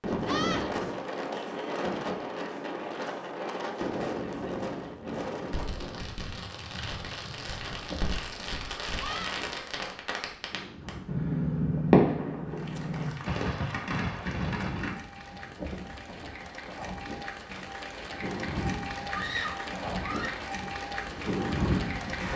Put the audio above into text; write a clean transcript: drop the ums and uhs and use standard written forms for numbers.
(no speech)